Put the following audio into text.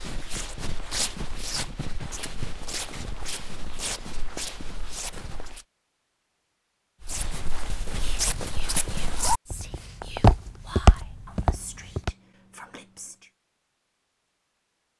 (no speech)